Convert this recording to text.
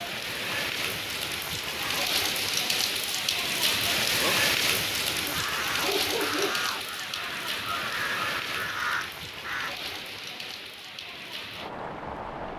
(no speech)